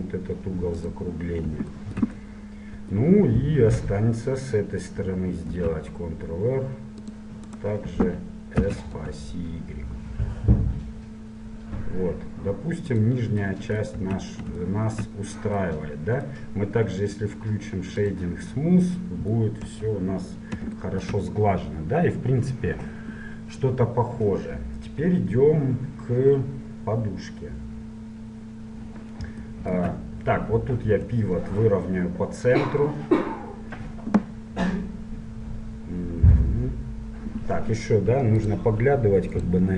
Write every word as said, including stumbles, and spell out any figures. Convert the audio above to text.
Вот этот угол закругления. Ну и останется с этой стороны сделать контрол эр, также S по оси Y. Вот, допустим, нижняя часть наш, нас устраивает, да? Мы также, если включим шейдинг смуз, будет все у нас хорошо сглажено, да? И в принципе что-то похожее. Теперь идем к подушке. А, так, вот тут я пивот выровняю по центру. Так, еще, да, нужно поглядывать как бы на